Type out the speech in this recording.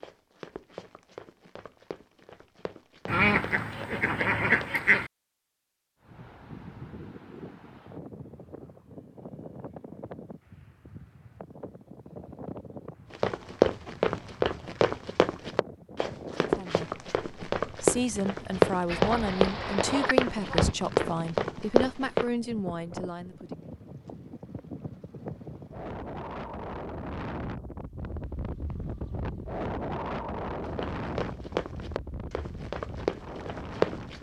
Season and fry with 1 onion and 2 green peppers chopped fine. Dip enough macaroons in wine to line the pudding.